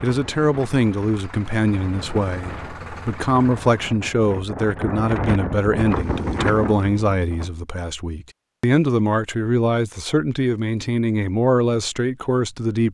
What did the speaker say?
It is a terrible thing to lose a companion in this way, but calm reflection shows that there could not have been a better ending to the terrible anxieties of the past week. At the end of the march, we realized the certainty of maintaining a more or less straight course to the depot